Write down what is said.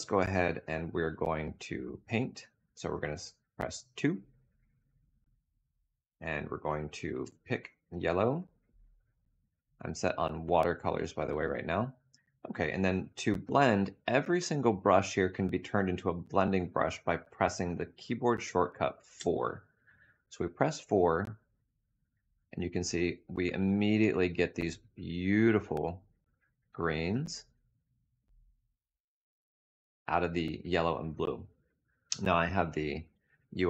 go ahead and we're going to paint. So we're going to press 2 and we're going to pick yellow. I'm set on watercolors, by the way, right now. Okay, and then to blend, every single brush here can be turned into a blending brush by pressing the keyboard shortcut 4. So we press 4, and you can see we immediately get these beautiful greens out of the yellow and blue. Now I have the UI